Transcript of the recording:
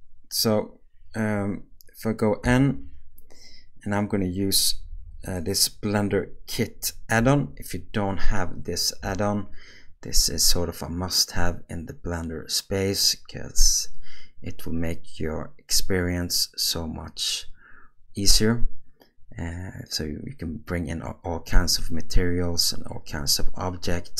So if I go N, and I'm going to use this Blender Kit add-on. If you don't have this add-on, this is sort of a must-have in the Blender space, because it will make your experience so much easier. So you can bring in all kinds of materials and all kinds of objects